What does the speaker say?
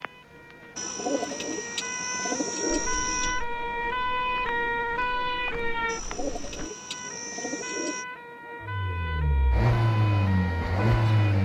(no speech)